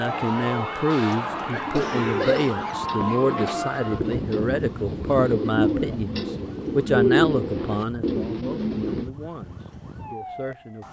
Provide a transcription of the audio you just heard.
I can now prove he put in abeyance the more decidedly heretical part of my opinions, which I now look upon as almost the only ones. The assertion of